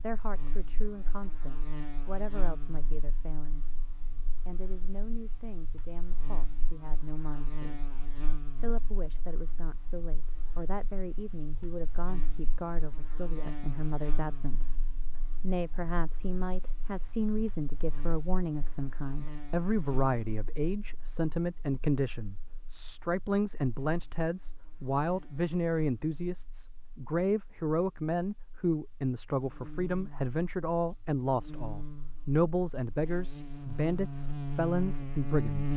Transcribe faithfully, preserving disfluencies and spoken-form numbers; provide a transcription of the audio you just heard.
Their hearts were true and constant, whatever else might be their failings. And it is no new thing to damn the faults we had no mind to. Philip wished that it was not so late, or that very evening he would have gone to keep guard over Sylvia in her mother's absence. Nay, perhaps he might have seen reason to give her a warning of some kind. Every variety of age, sentiment, and condition, striplings and blanched heads, wild, visionary enthusiasts, grave, heroic men who, in the struggle for freedom, had ventured all and lost all, nobles and beggars, bandits, felons, and brigands,